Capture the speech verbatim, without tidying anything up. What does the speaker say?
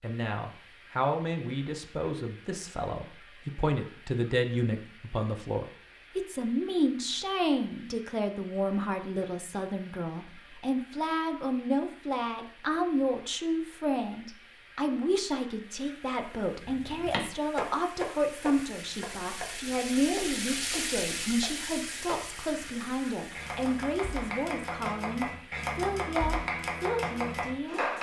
And now, how may we dispose of this fellow?" He pointed to the dead eunuch upon the floor. "It's a mean shame," declared the warm-hearted little Southern girl. "And flag or no flag, I'm your true friend. I wish I could take that boat and carry Estrella off to Fort Sumter," she thought. She had nearly reached the gate when she heard steps close behind her and Grace's voice calling, "Sylvia, Sylvia, dear."